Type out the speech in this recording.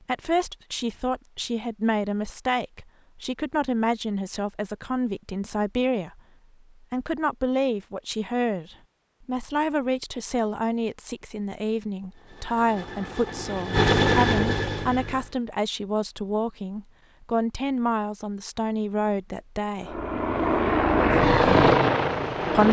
At first she thought she had made a mistake. She could not imagine herself as a convict in Siberia, and could not believe what she heard. Maslova reached her cell only at 6 in the evening, tired and footsore, having, unaccustomed as she was to walking, gone 10 miles on the stony road that day.